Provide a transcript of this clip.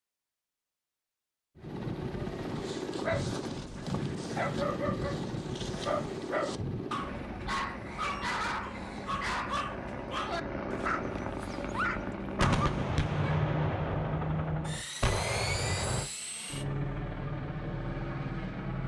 (no speech)